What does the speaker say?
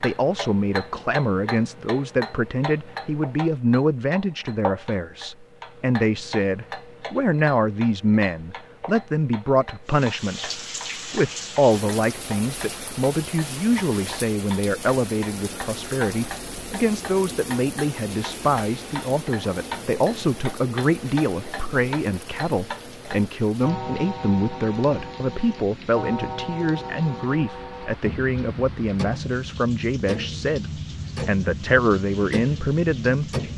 They also made a clamor against those that pretended he would be of no advantage to their affairs. And they said, Where now are these men? Let them be brought to punishment, with all the like things that multitudes usually say when they are elevated with prosperity, against those that lately had despised the authors of it. They also took a great deal of prey and cattle, and killed them and ate them with their blood. The people fell into tears and grief at the hearing of what the ambassadors from Jabesh said, and the terror they were in permitted them